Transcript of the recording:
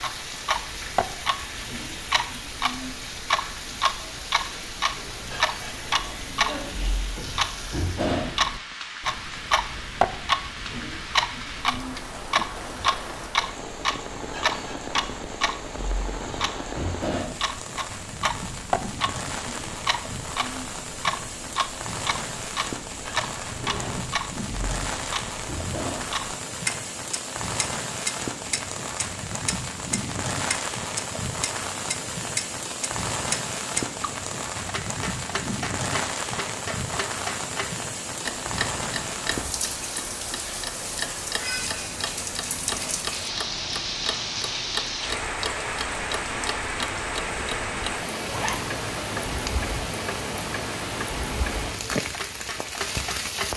(no speech)